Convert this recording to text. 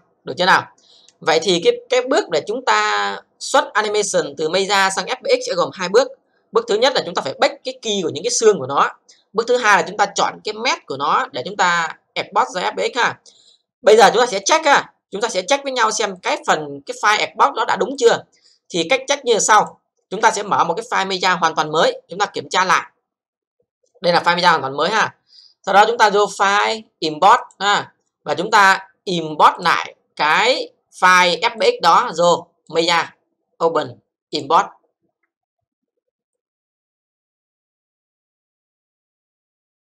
Được chưa nào? Vậy thì cái bước để chúng ta xuất animation từ Maya sang FBX sẽ gồm 2 bước. Bước thứ nhất là chúng ta phải back cái key của những cái xương của nó. Bước thứ hai là chúng ta chọn cái mesh của nó để chúng ta export ra FBX ha. Bây giờ chúng ta sẽ check ha. Chúng ta sẽ check với nhau xem cái file export đó đã đúng chưa. Thì cách check như sau. Chúng ta sẽ mở một cái file Maya hoàn toàn mới, chúng ta kiểm tra lại. Đây là file Maya hoàn toàn mới ha. Sau đó chúng ta vô file import ha, và chúng ta import lại cái file FBX đó vô Maya, open, import.